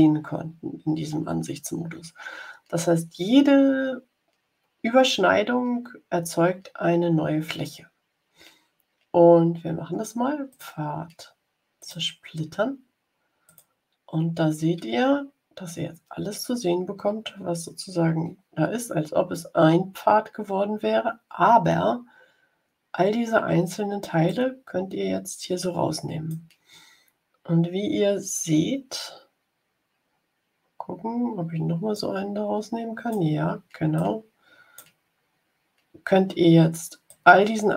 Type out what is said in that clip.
könnten in diesem Ansichtsmodus. Das heißt, jede Überschneidung erzeugt eine neue Fläche. Und wir machen das mal. Pfad zersplittern. Und da seht ihr, dass ihr jetzt alles zu sehen bekommt, was sozusagen da ist, als ob es ein Pfad geworden wäre. Aber all diese einzelnen Teile könnt ihr jetzt hier so rausnehmen. Und wie ihr seht, gucken, ob ich nochmal so einen da rausnehmen kann. Ja, genau. Könnt ihr jetzt all diesen